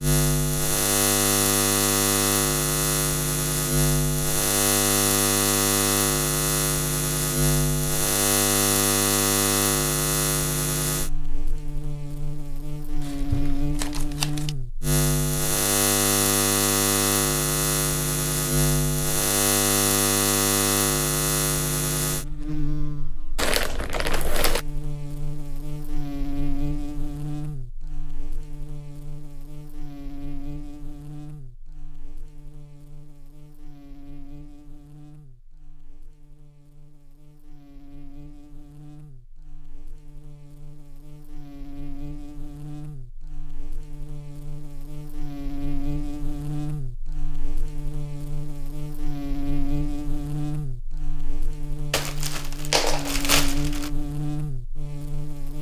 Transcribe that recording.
(no speech)